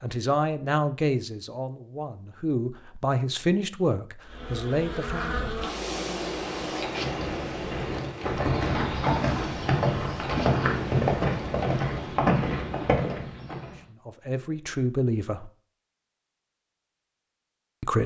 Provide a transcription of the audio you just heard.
and his eye now gazes on one who, by his finished work, has laid the foundation. Of every true believer.